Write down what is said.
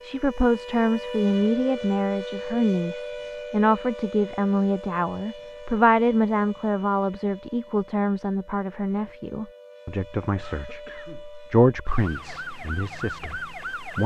She proposed terms for the immediate marriage of her niece, and offered to give Emily a dower, provided Madame Clairval observed equal terms on the part of her nephew. Object of my search, George Prince and his sister